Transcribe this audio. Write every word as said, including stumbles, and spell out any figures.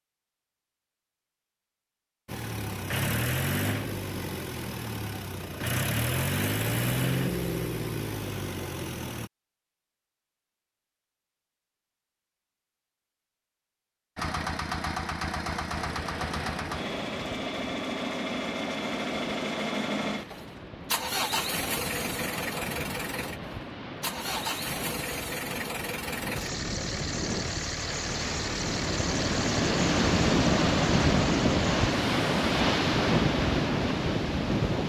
(no speech)